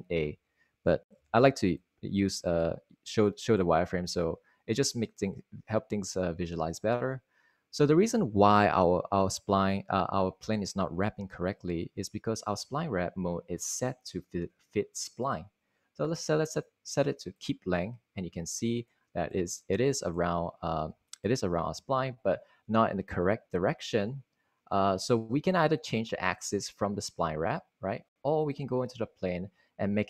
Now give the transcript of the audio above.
A. But I like to use show the wireframe, so it just help things visualize better. So the reason why our spline, our plane is not wrapping correctly is because our spline wrap mode is set to fit spline. So let's set it to keep length, and you can see that it is around our spline, but not in the correct direction. So we can either change the axis from the spline wrap, right? Or we can go into the plane and make